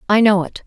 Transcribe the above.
I know it.